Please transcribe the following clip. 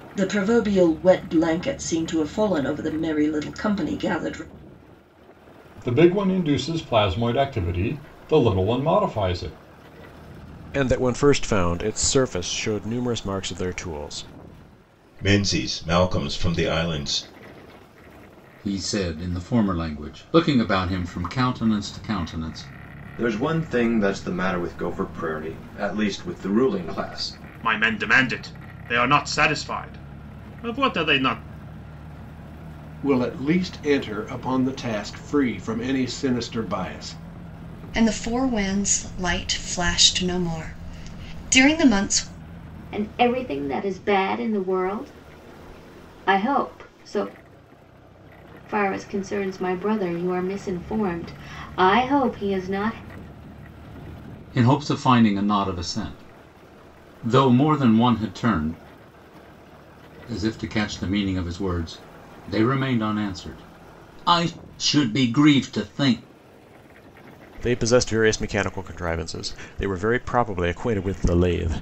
The proverbial wet blanket seemed to have fallen over the merry little company gathered. The big one induces plasmoid activity, the little one modifies it. And that when first found, its surface showed numerous marks of their tools. Menzies, Malcolms from the islands, he said in the former language, looking about him from countenance to countenance. There's one thing that's the matter with Gopher Prairie, at least with the ruling class. My men demand it. They are not satisfied. Of what are they not? Will at least enter upon the task free from any sinister bias. And the four winds' light flashed no more. During the months, and everything that is bad in the world, I hope, so far as concerns my brother, you are misinformed. I hope he is not. In hopes of finding a nod of assent, though more than one had turned, as if to catch the meaning of his words, they remained unanswered. I should be grieved to think. They possessed various mechanical contrivances. They were very probably acquainted with the lathe.